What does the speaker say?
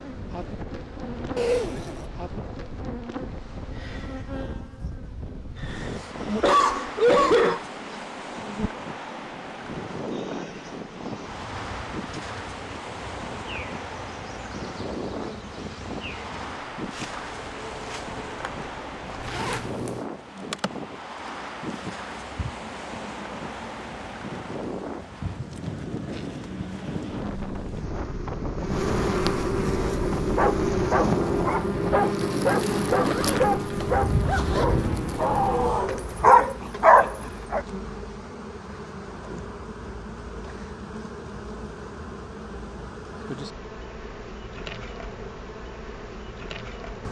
Just